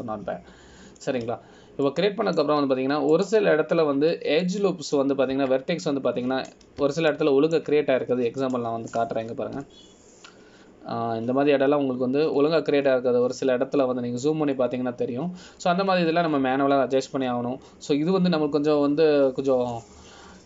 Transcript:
Not bad. சரிங்களா? இப்போ create பண்ணதுக்கப்புறம் வந்து பார்த்தீங்கன்னா ஒரு சில இடத்துல வந்து எட்ஜ் லூப்ஸ் வந்து பார்த்தீங்கன்னா வெர்டெக்ஸ் வந்து பார்த்தீங்கன்னா ஒரு சில இடத்துல ஒழுங்காக கிரியேட் ஆகிருக்குது. எக்ஸாம்பிள் நான் வந்து காட்டுறேன், இங்கே பாருங்கள். இந்த மாதிரி இடம்லாம் உங்களுக்கு வந்து ஒழுங்காக கிரியேட் ஆகிருக்காது. ஒரு சில இடத்துல வந்து நீங்கள் ஜூம் பண்ணி பார்த்தீங்கன்னா தெரியும். ஸோ அந்த மாதிரி இதெல்லாம் நம்ம மேனுவலாக அட்ஜஸ்ட் பண்ணி ஆகணும். ஸோ இது வந்து நம்மளுக்கு கொஞ்சம்